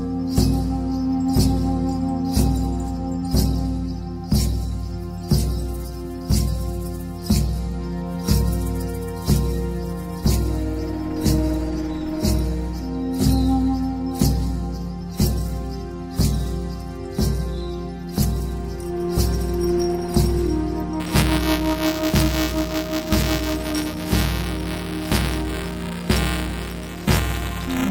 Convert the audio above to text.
(no speech)